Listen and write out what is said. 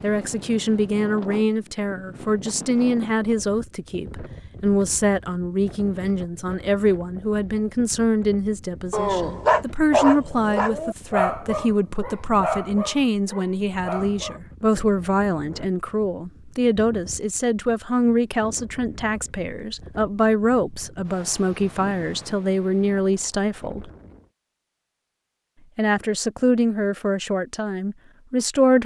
Their execution began a reign of terror, for Justinian had his oath to keep, and was set on wreaking vengeance on everyone who had been concerned in his deposition. The Persian replied with the threat that he would put the prophet in chains when he had leisure. Both were violent and cruel. Theodotus is said to have hung recalcitrant taxpayers up by ropes above smoky fires till they were nearly stifled, and after secluding her for a short time, restored